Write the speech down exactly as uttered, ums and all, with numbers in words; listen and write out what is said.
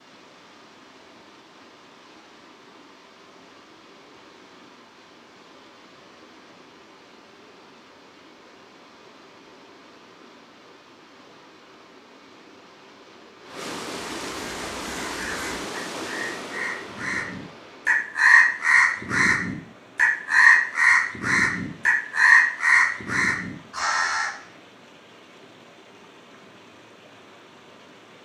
(no speech)